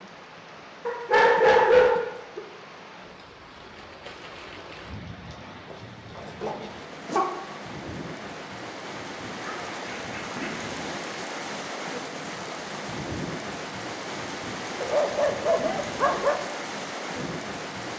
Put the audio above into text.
(no speech)